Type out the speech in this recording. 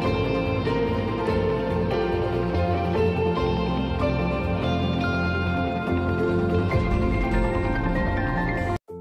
(no speech)